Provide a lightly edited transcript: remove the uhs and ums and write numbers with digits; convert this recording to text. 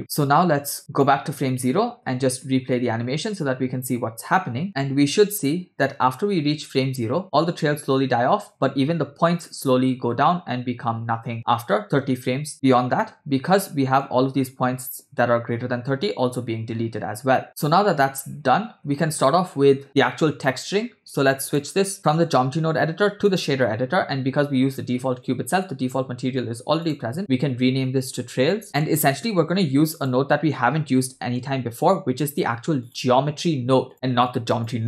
So now let's go back to frame 0 and just replay the animation so that we can see what's happening. And we should see that after we reach frame 0, all the trails slowly die off, but even the points slowly go down and become nothing after 30 frames beyond that, because we have all of these points that are greater than 30 also being deleted as well. So now that that's done, we can start off with the actual texturing. So let's switch this from the geometry node editor to the shader editor. And because we use the default cube itself, the default material is already present. We can rename this to trails. And essentially we're going to use a node that we haven't used anytime before, which is the actual geometry node and not the geometry